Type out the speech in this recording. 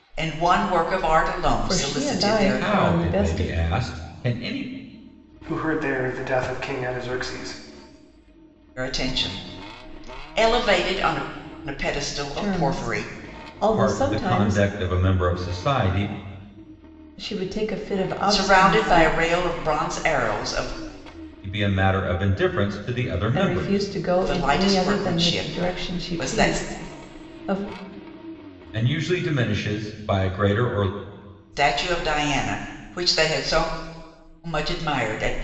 and one work of art alone solicited their... How, it may be asked, can any... Who heard there the death of King Artaxerxes? Your attention. Elevated on a pedestal of porphyry. Although sometimes the conduct of a member of society. She would take a fit of obstinance. Surrounded by a rail of bronze arrows of... To be a matter of indifference to the other members. And refused to go in any other than the direction she pleased. And usually diminishes by a greater or... Statue of Diana, which they had so much admired at